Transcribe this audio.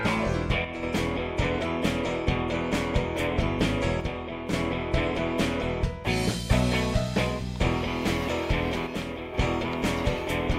(no speech)